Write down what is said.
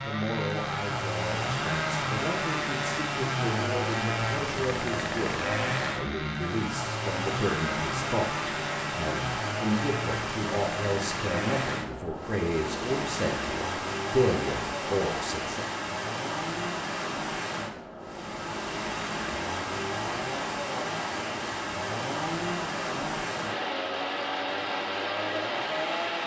the moral aspects. But I think it's secretly held in the treasure of his wit, released from the burden of his thought, and indifferent to aught else, care nothing for praise or censure, failure or success.